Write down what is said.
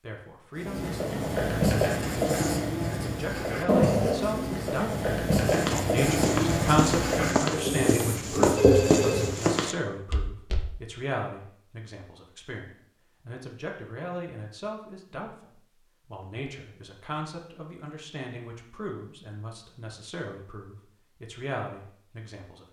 Therefore, freedom is objective reality itself is done. Nature is a concept of understanding which proves but doesn't necessarily prove its reality in examples of experience. And its objective reality in itself is doubtful, while nature is a concept of the understanding which proves and must necessarily prove its reality in examples of